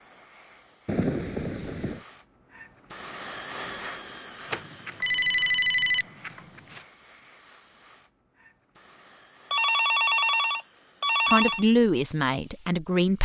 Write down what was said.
Kind of glue is made and a green